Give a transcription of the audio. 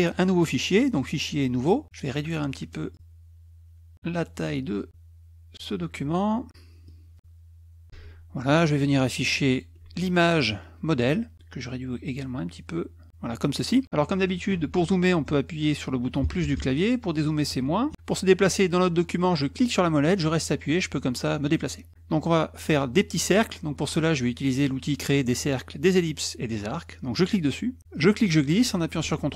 un nouveau fichier, donc fichier nouveau. Je vais réduire un petit peu la taille de ce document. Voilà, je vais venir afficher l'image modèle, que je réduis également un petit peu. Voilà, comme ceci. Alors comme d'habitude, pour zoomer, on peut appuyer sur le bouton plus du clavier, pour dézoomer c'est moins. Pour se déplacer dans notre document, je clique sur la molette, je reste appuyé, je peux comme ça me déplacer. Donc on va faire des petits cercles, donc pour cela je vais utiliser l'outil créer des cercles, des ellipses et des arcs. Donc je clique dessus, je clique, je glisse en appuyant sur CTRL